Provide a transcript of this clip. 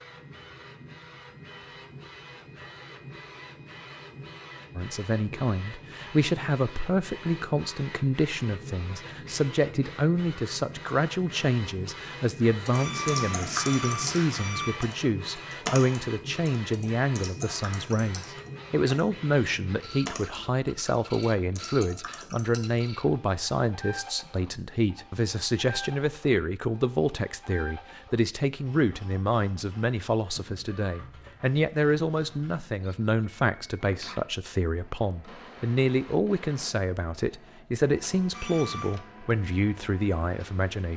Of any kind, we should have a perfectly constant condition of things, subjected only to such gradual changes as the advancing and receding seasons would produce, owing to the change in the angle of the sun's rays. It was an old notion that heat would hide itself away in fluids under a name called by scientists latent heat. There's a suggestion of a theory called the vortex theory that is taking root in the minds of many philosophers today. And yet there is almost nothing of known facts to base such a theory upon, and nearly all we can say about it is that it seems plausible when viewed through the eye of imagination.